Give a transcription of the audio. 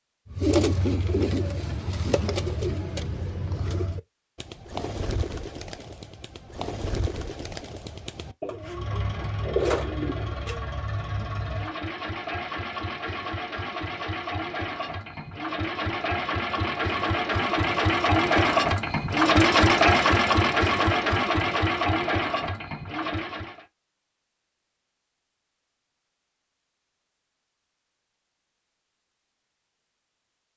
(no speech)